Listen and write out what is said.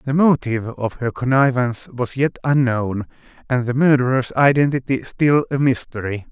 The motive of her connivance was yet unknown, and the murderer's identity still a mystery.